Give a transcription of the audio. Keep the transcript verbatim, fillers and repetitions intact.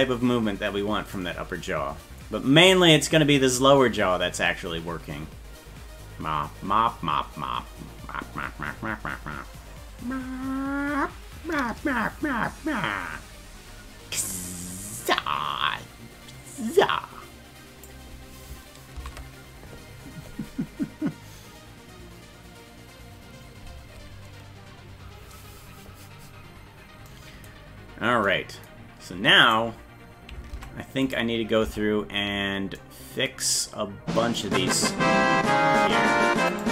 type of movement that we want from that upper jaw. But mainly it's going to be this lower jaw that's actually working. Mop, mop, mop, mop. Mop, mop, mop, mop, mop, mop. Mop, mop, mop, mop, mop. Zah, zah. Alright, so now I think I need to go through and fix a bunch of these here.